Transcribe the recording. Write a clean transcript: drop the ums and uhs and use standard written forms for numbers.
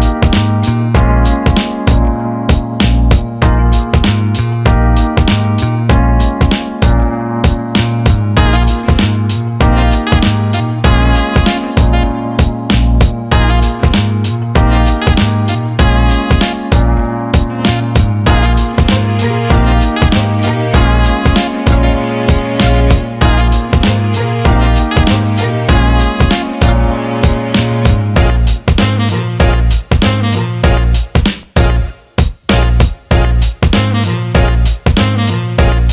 (no speech)